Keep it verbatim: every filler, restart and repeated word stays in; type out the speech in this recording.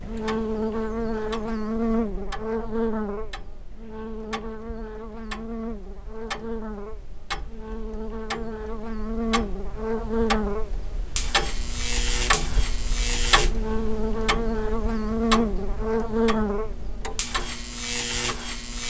(no speech)